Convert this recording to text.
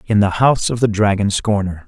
in the House of the Dragon Scorner.